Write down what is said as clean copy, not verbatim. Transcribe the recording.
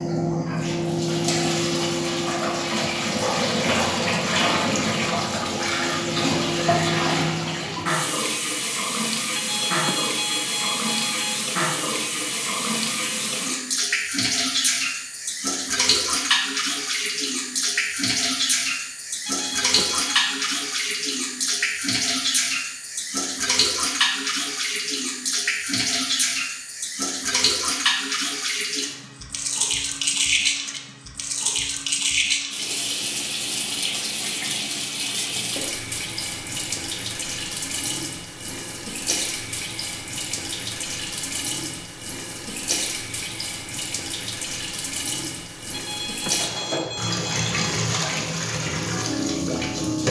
(no speech)